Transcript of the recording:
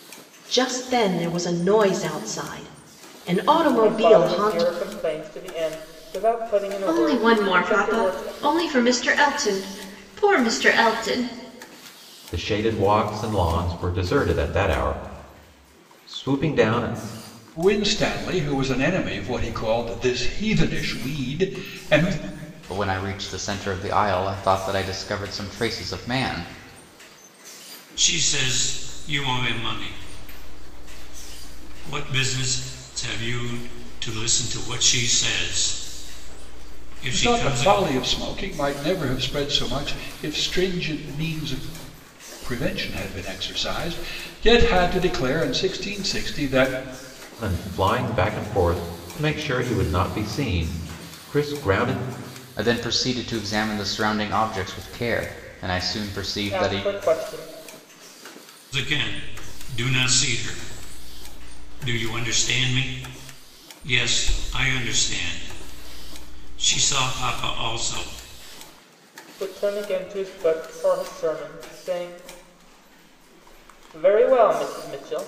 Just then there was a noise outside. An automobile honked. Only one more, Papa. Only for Mr. Elton. Poor Mr. Elton. The shaded walks and lawns were deserted at that hour. Swooping down, Winstanley, who was an enemy of what he called this heathenish weed, and but when I reached the center of the aisle, I thought that I discovered some traces of man. She says you owe him money. What business have you to listen to what she says? If she thought the folly of smoking might never have spread so much if stringent means of prevention had been exercised, yet had to declare in 1660 that, and flying back and forth to make sure he would not be seen, Chris grounded. I then proceeded to examine the surrounding objects with care, and I soon perceived that he... Again, do not see her. Do you understand me? Yes, I understand. She saw Papa also. Would turn again to his book or his sermon, saying, "Very well, Mrs. Mitchell.